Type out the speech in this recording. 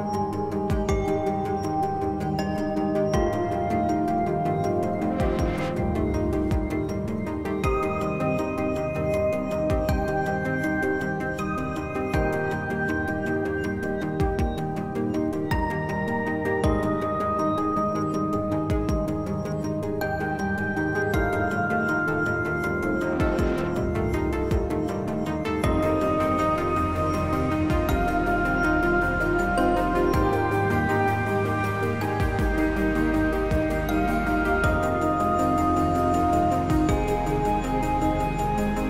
(no speech)